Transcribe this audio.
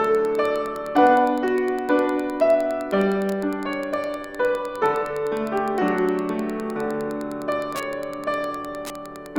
(no speech)